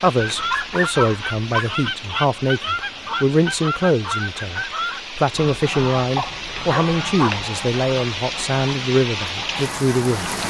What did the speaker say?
Others, also overcome by the heat and half-naked, were rinsing clothes in the tank, plaiting a fishing line, or humming tunes as they lay on hot sand of the riverbank or through the wood.